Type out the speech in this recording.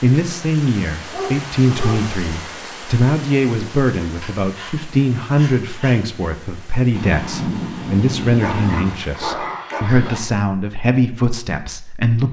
In this same year, 1823, Thénardier was burdened with about 1,500 francs worth of petty debts, and this rendered him anxious. He heard the sound of heavy footsteps and looked